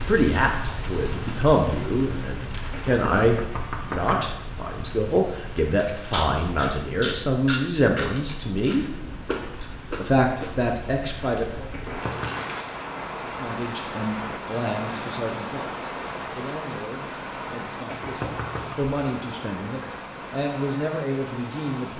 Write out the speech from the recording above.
pretty apt for it to become you. And can I not, fine skillful, give that fine mountaineer some resemblance to me? The fact that ex-private cottage and land to Sergeant Blunt's. The landlord had stopped listening, for money to spend in liquor, and was never able to redeem the